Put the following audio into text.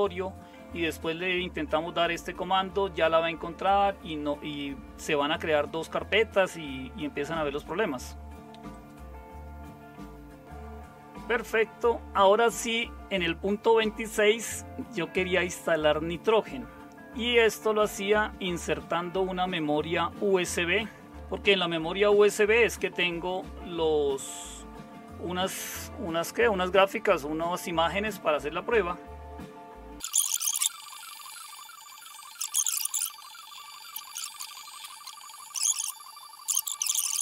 y después le intentamos dar este comando, ya la va a encontrar y se van a crear dos carpetas y empiezan a ver los problemas. Perfecto, ahora sí, en el punto 26 yo quería instalar Nitrogen y esto lo hacía insertando una memoria USB, porque en la memoria USB es que tengo unas gráficas, unas imágenes para hacer la prueba.